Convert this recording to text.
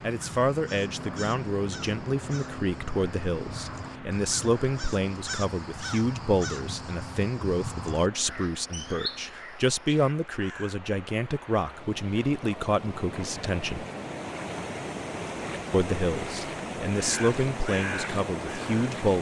At its farther edge, the ground rose gently from the creek toward the hills, and this sloping plain was covered with huge boulders and a thin growth of large spruce and birch. Just beyond the creek was a gigantic rock which immediately caught Mukoki's attention. Toward the hills, and this sloping plain was covered with huge boulders.